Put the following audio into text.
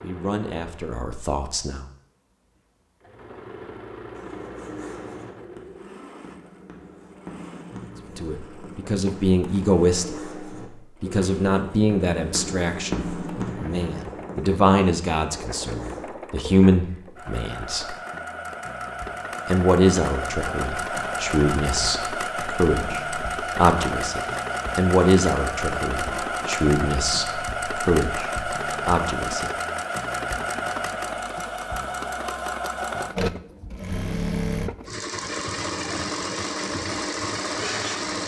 We run after our thoughts now. Do it because of being egoistic, because of not being that abstraction. Man. The divine is God's concern, the human, man's. And what is our trickery? Shrewdness, courage, obduracy. And what is our trickery? Shrewdness, courage, obduracy.